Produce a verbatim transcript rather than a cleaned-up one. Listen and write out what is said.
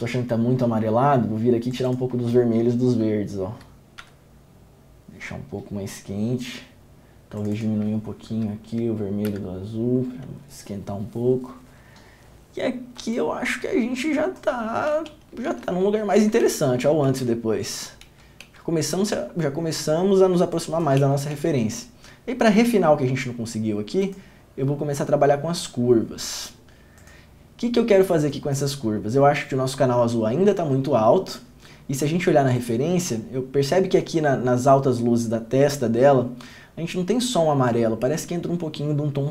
Tô achando que tá muito amarelado, vou vir aqui e tirar um pouco dos vermelhos dos verdes, ó. Deixar um pouco mais quente. Talvez diminuir um pouquinho aqui o vermelho do azul, para esquentar um pouco. E aqui eu acho que a gente já tá, já tá num lugar mais interessante, ó, o antes e depois. Já começamos, já começamos a nos aproximar mais da nossa referência. E para refinar o que a gente não conseguiu aqui, eu vou começar a trabalhar com as curvas. O que, que eu quero fazer aqui com essas curvas? Eu acho que o nosso canal azul ainda está muito alto. E se a gente olhar na referência, eu percebo que aqui na, nas altas luzes da testa dela, a gente não tem só um amarelo, parece que entra um pouquinho de um tom